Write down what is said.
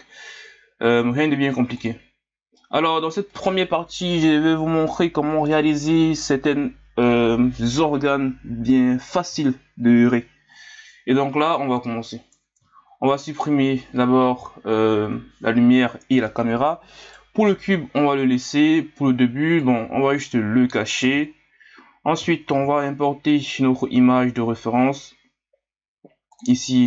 Rien de bien compliqué. Alors dans cette première partie, je vais vous montrer comment réaliser certains organes bien faciles de ré. Et donc là, on va commencer. On va supprimer d'abord la lumière et la caméra. Pour le cube, on va le laisser. Pour le début, bon, on va juste le cacher. Ensuite, on va importer notre image de référence. Ici,